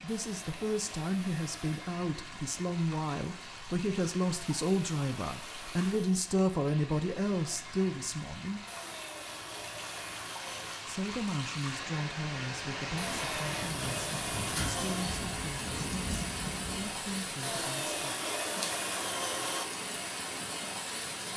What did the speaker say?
This is the first time he has been out this long while, but he has lost his old driver and wouldn't stir for anybody else till this morning. So the Martians drive hers with the backs of their hands and stories of